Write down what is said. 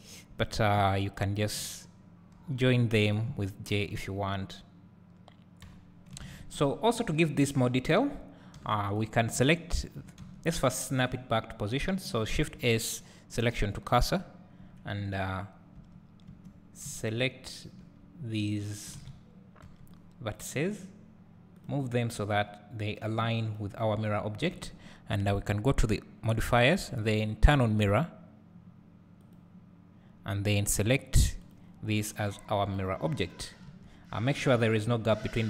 but you can just join them with J if you want. So also to give this more detail, we can select, let's first snap it back to position. So Shift S, selection to cursor, and select these vertices, move them so that they align with our mirror object, and we can go to the modifiers and then turn on mirror, and then select this as our mirror object. Make sure there is no gap between